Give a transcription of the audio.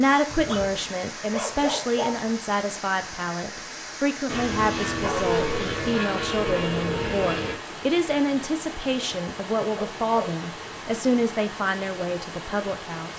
Inadequate nourishment, and especially an unsatisfied palate, frequently have this result in female children among the poor. It is an anticipation of what will befall them as soon as they find their way to the public house.